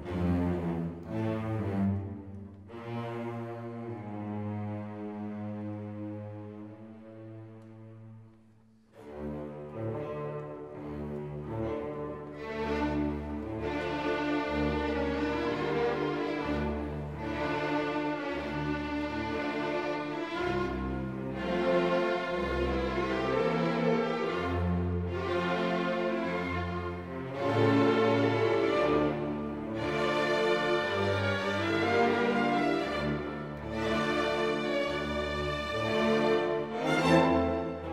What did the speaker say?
(no speech)